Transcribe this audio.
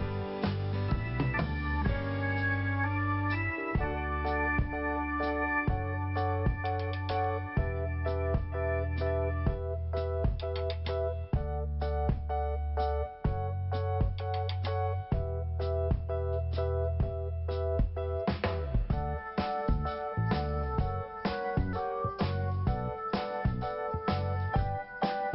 (no speech)